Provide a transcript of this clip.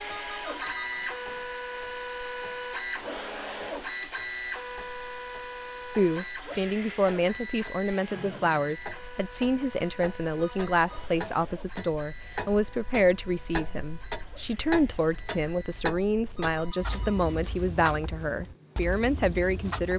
who, standing before a mantelpiece ornamented with flowers, had seen his entrance in a looking-glass placed opposite the door, and was prepared to receive him. She turned towards him with a serene smile just at the moment he was bowing to her. Experiments have very considerably